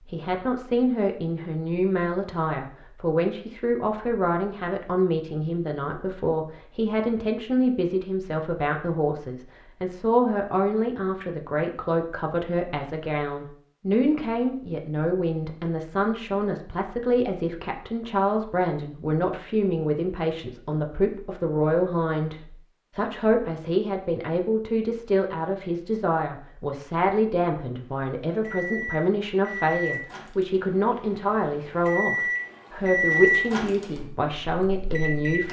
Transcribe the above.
He had not seen her in her new male attire, for when she threw off her riding habit on meeting him the night before, he had intentionally busied himself about the horses, and saw her only after the great cloak covered her as a gown. Noon came, yet no wind, and the sun shone as placidly as if Captain Charles Brandon were not fuming with impatience on the poop of the Royal Hind. Such hope as he had been able to distil out of his desire was sadly dampened by an ever-present premonition of failure, which he could not entirely throw off. Her bewitching beauty, by showing it in a new